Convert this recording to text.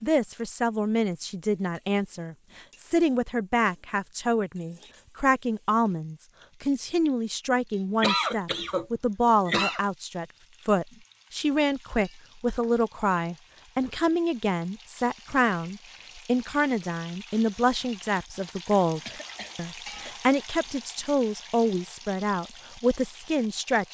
This for several minutes she did not answer, sitting with her back half toward me, cracking almonds, continually striking one step with the ball of her outstretched foot. She ran quick, with a little cry, and coming again, sat crowned, incarnadine, in the blushing depths of the gold, and it kept its toes always spread out, with the skin stretched